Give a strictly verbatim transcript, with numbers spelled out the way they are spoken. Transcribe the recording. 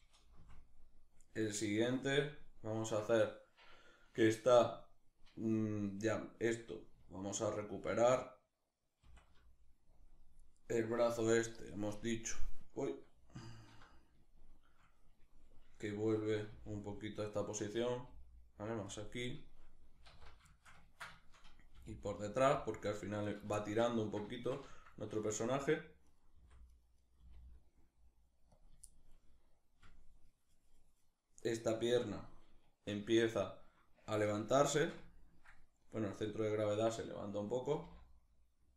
El siguiente vamos a hacer que está mmm, ya esto. Vamos a recuperar el brazo este. Hemos dicho uy, que vuelve un poquito a esta posición. Vale, más aquí y por detrás, porque al final va tirando un poquito nuestro personaje. Esta pierna empieza a levantarse. Bueno, el centro de gravedad se levanta un poco.